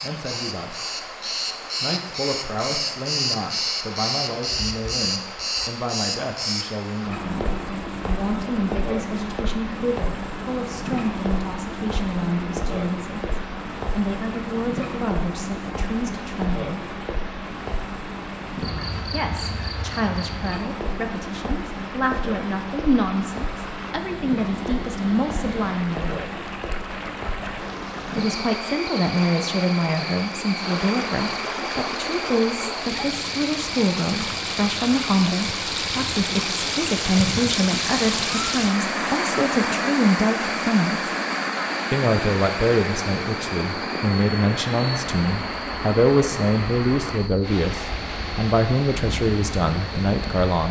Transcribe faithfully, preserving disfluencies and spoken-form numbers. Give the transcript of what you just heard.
and said he thus: Knights full of prowess, slay me not, for by my life ye may win, and by my death ye shall win nothing. Wanton and vigorous vegetation quivered, full of strength and intoxication around these two ensigns, and they uttered words of love which set the trees to trembling. Yes, childish prattle, repetitions, laughter at nothing, nonsense, everything that is deepest and most sublime in the world. It is quite simple that Marius should admire her, since he adored her, but the truth is that this little schoolgirl, fresh from the convent, talked with exquisite penetration and uttered, at times, all sorts of true and delicate things. King Arthur let bury this knight richly, and made mention on his tomb how there was slain Herluce le Bervius, and by whom the treachery was done, the knight Garlon.